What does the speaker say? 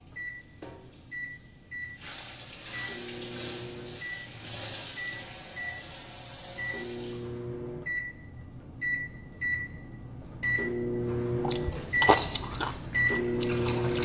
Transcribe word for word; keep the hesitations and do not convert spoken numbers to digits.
(no speech)